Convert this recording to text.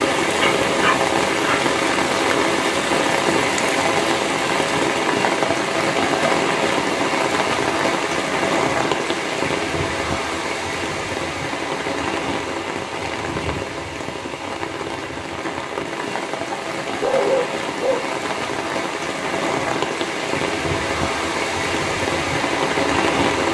(no speech)